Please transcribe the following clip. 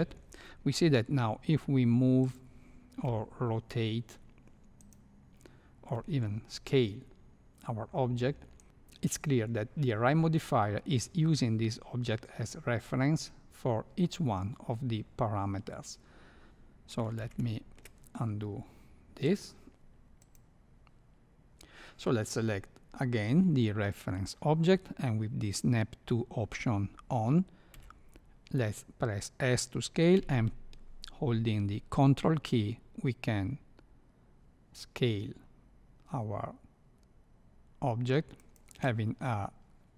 We see that now if we move or rotate or even scale our object, it's clear that the array modifier is using this object as reference for each one of the parameters. So let me undo this. So let's select again the reference object, and with the snap to option on, let's press S to scale, and holding the Control key we can scale our object, having a